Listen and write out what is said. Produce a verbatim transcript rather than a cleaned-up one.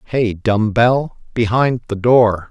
Hey, dumbbell, behind the door.